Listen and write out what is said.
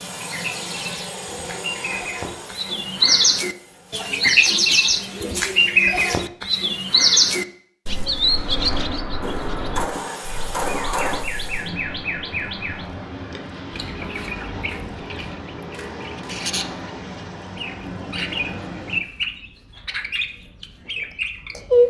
(no speech)